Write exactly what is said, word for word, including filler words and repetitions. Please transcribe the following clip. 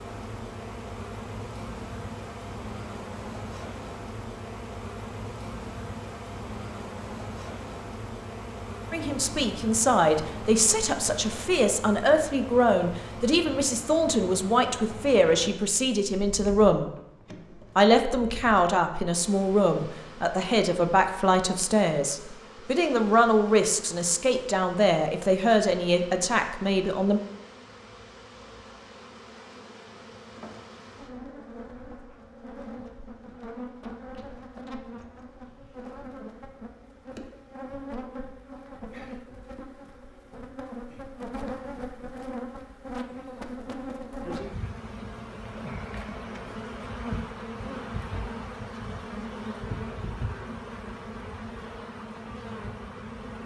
Hearing him speak inside, they set up such a fierce, unearthly groan that even Missus Thornton was white with fear as she preceded him into the room. I left them cowed up in a small room at the head of a back flight of stairs, bidding them run all risks and escape down there if they heard any attack made on them.